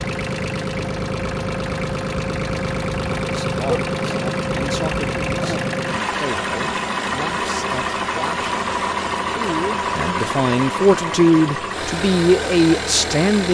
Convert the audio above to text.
And define fortitude to be a standing